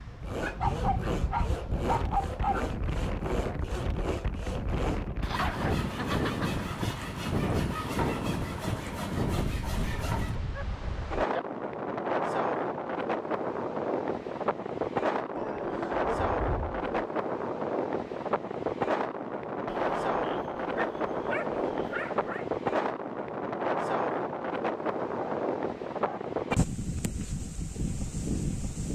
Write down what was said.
(no speech)